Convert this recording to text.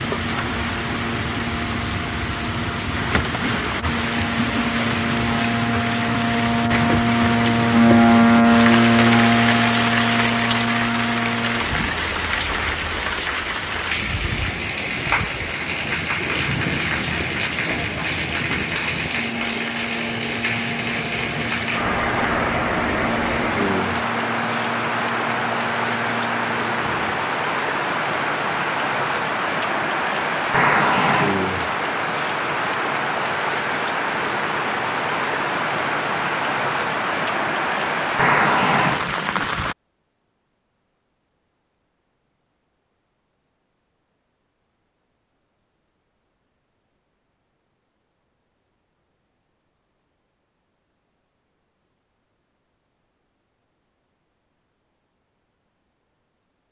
(no speech)